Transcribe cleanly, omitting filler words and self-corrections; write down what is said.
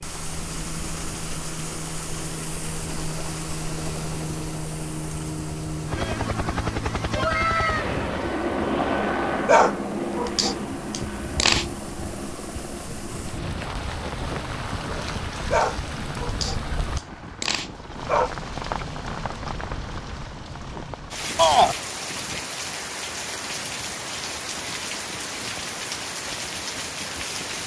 (no speech)